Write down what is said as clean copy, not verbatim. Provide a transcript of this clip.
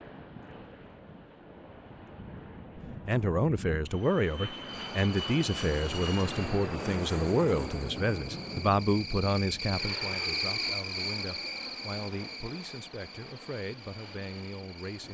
and her own affairs to worry over, and that these affairs were the most important things in the world to Miss Vesey. The Babu put on his cap and quietly dropped out of the window, while the police inspector, afraid but obeying the old racing